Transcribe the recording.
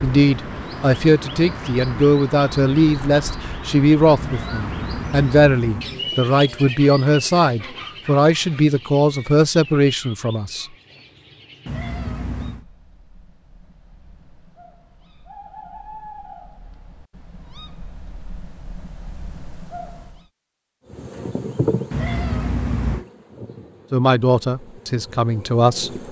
Indeed, I fear to take thee and go without her leave, lest she be wroth with me. And verily, the right would be on her side, for I should be the cause of her separation from us. So, my daughter, 'tis coming to us.